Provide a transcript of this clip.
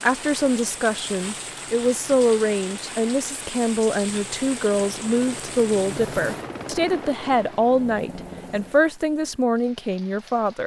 After some discussion, it was so arranged, and Mrs. Campbell and her 2 girls moved to the Little Dipper. Stayed at the head all night, and first thing this morning came your father.